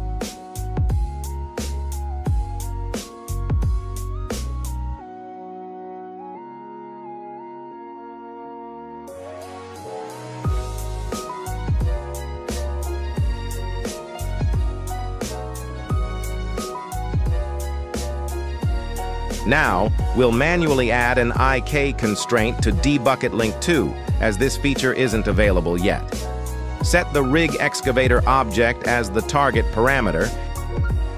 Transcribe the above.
Now, we'll manually add an IK constraint to dBucket Link 2, as this feature isn't available yet. Set the rig excavator object as the target parameter